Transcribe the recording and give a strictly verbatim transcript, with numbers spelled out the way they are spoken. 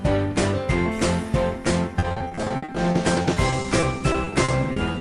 (no speech)